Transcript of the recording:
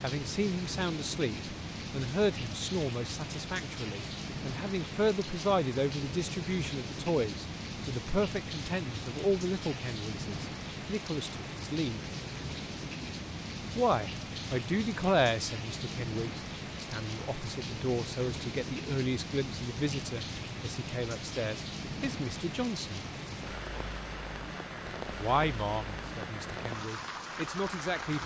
having seen him sound asleep, and heard him snore most satisfactorily, and having further presided over the distribution of the toys, to the perfect contentment of all the little Kenwigses, Nicholas took his leave. "Why, I do declare," said Mr. Kenwigs, standing opposite the door so as to get the earliest glimpse of the visitor as he came upstairs, "it's Mr. Johnson." "Why, ma'am," said Mr. Kenwigs, "it's not exactly